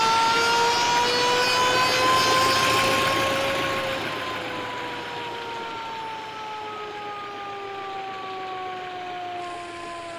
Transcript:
(no speech)